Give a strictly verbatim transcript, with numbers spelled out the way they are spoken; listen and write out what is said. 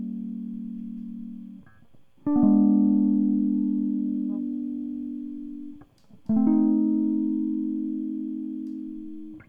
(no speech)